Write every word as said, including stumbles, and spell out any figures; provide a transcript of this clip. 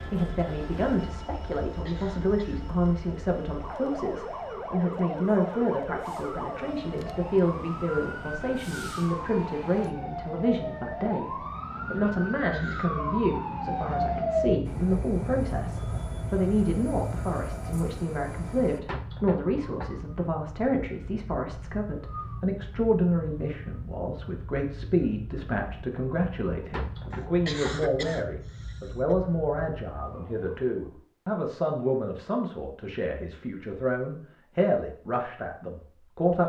He has barely begun to speculate on the possibilities of harnessing subatomic pulses, and has made no further practical penetration into the field of ethereal pulsations from the primitive radio and television of that day. But not a man had come in view, so far as I could see, in the whole process, for they needed not the forests in which the Americans lived, nor the resources of the vast territories these forests covered. An extraordinary mission was, with great speed, dispatched to congratulate him. The Queen was more wary, as well as more agile than hitherto. Have a son-woman of some sort to share his future throne, Harelip rushed at them, caught up